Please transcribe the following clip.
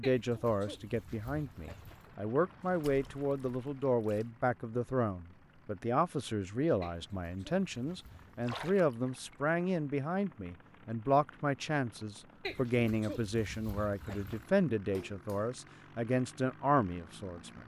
Daejarthaurus to get behind me. I worked my way toward the little doorway back of the throne, but the officers realized my intentions, and 3 of them sprang in behind me and blocked my chances for gaining a position where I could have defended Daejarthaurus against an army of swordsmen.